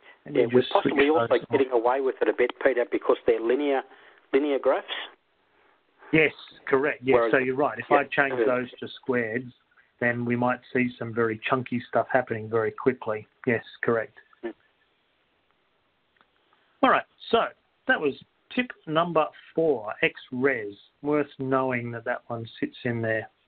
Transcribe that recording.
We're possibly also getting away with it a bit, Peter, because they're linear graphs. Yes, correct. Yes, so you're right. If I change those to squares, then we might see some very chunky stuff happening very quickly. Yes, correct. All right, so that was tip number 4, XRES. Worth knowing that one sits in there.